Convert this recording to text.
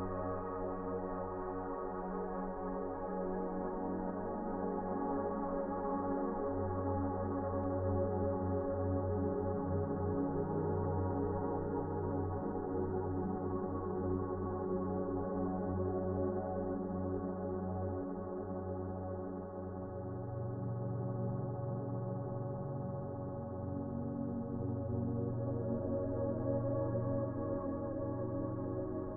(no speech)